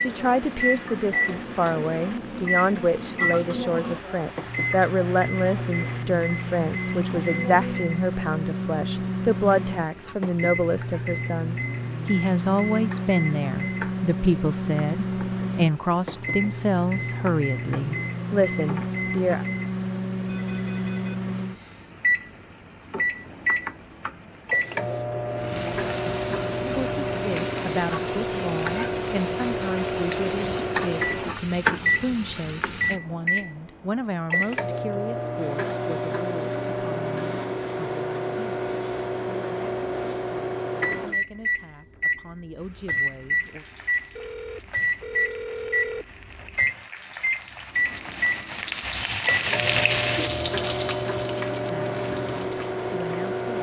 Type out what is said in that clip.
She tried to pierce the distance far away, beyond which lay the shores of France, that relentless and stern France which was exacting her pound of flesh, the blood tax from the noblest of her sons. He has always been there, the people said, and crossed themselves hurriedly. Listen, dear. Was the stick about a foot long, and sometimes we put in the stick to make it spoon-shaped at one end. One of our most curious sports was a war upon the nests of to make an attack upon the Ojibways.